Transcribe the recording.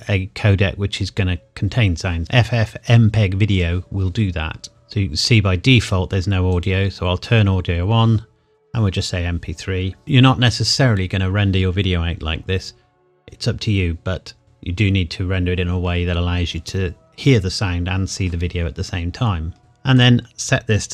a codec which is going to contain sounds. FFmpeg video will do that. So you can see by default there's no audio, so I'll turn audio on and we'll just say MP3. You're not necessarily going to render your video out like this. It's up to you, but you do need to render it in a way that allows you to hear the sound and see the video at the same time. And then set this